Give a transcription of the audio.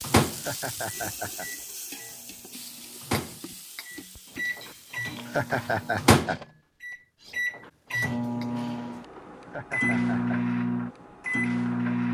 (no speech)